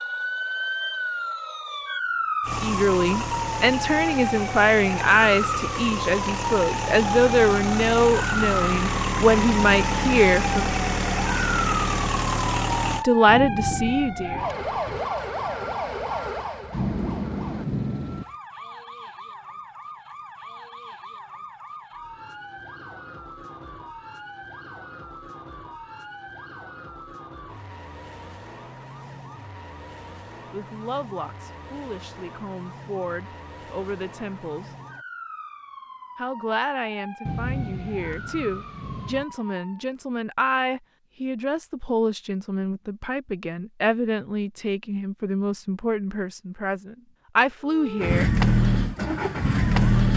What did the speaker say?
eagerly, and turning his inquiring eyes to each as he spoke, as though there were no knowing what he might hear from. Delighted to see you, dear. With love locks foolishly combed forward over the temples. How glad I am to find you here, too. Gentlemen, He addressed the Polish gentleman with the pipe again, evidently taking him for the most important person present. I flew here